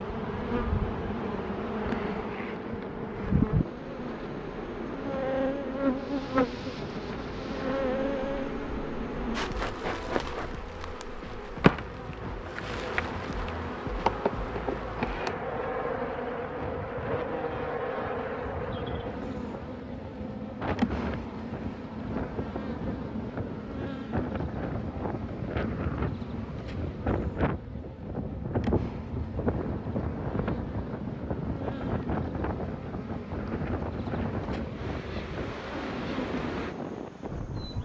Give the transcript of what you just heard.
(no speech)